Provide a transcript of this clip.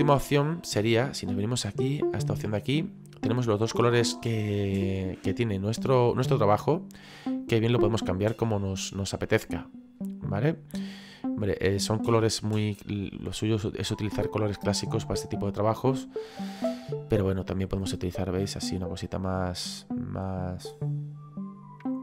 última opción sería, si nos venimos aquí, a esta opción de aquí, tenemos los dos colores que tiene nuestro trabajo, que bien lo podemos cambiar como nos apetezca, ¿vale? Hombre, son colores lo suyo es utilizar colores clásicos para este tipo de trabajos, pero bueno, también podemos utilizar, ¿veis? Así una cosita más